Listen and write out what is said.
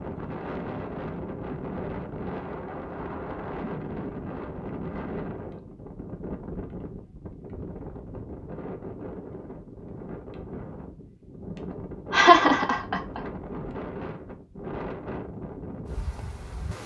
(no speech)